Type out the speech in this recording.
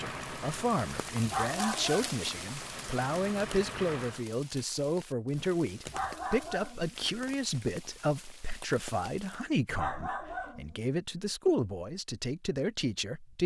A farmer in Grand Chote, Michigan, plowing up his clover field to sow for winter wheat, picked up a curious bit of petrified honeycomb and gave it to the schoolboys to take to their teacher to